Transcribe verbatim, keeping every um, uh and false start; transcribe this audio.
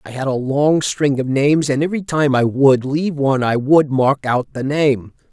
I had a long string of names, and every time I would leave one, I would mark out the name.